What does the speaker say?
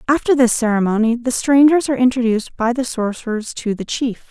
After this ceremony, the strangers are introduced by the sorcerers to the chief.